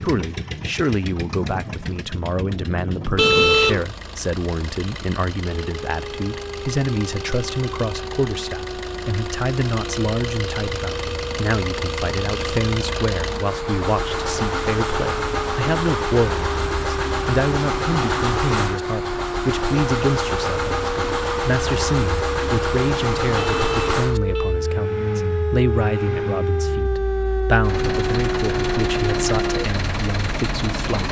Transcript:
Surely you will go back with me tomorrow and demand the purse from the sheriff," said Warrenton, in argumentative attitude. His enemies had trussed him across a quarterstaff, and had tied the knots large and tight about him. "Now you can fight it out fair and square, whilst we watch to see fair play. I have no quarrel with Thomas, and I will not come between him and your heart, which pleads against yourself and his good." Master Simeon, with rage and terror depicted plainly upon his countenance, lay writhing at Robin's feet, bound with the very whip with which he had sought to end young Fitzooth's life.